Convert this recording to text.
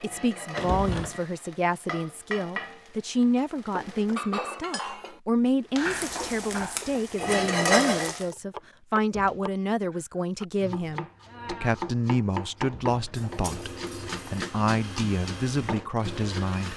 It speaks volumes for her sagacity and skill that she never got things mixed up or made any such terrible mistake as letting one little Joseph find out what another was going to give him. Captain Nemo stood lost in thought. An idea visibly crossed his mind